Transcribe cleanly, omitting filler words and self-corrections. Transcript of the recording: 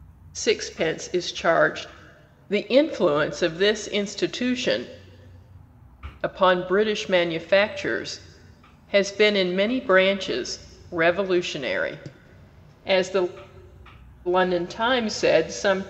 6d. is charged. The influence of this institution upon British manufactures has been in many branches revolutionary. As the London Times said some